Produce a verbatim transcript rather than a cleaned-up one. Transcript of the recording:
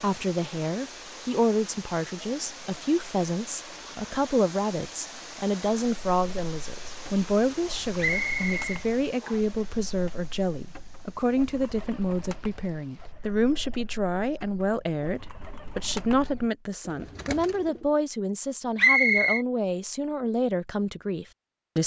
After the hare, he ordered some partridges, a few pheasants, a couple of rabbits, and a dozen frogs and lizards. When boiled with sugar, it makes a very agreeable preserve or jelly, according to the different modes of preparing it. The room should be dry and well aired, but should not admit the sun. Remember that boys who insist on having their own way sooner or later come to grief.